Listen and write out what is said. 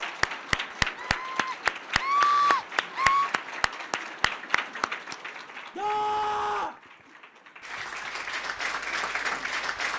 (no speech)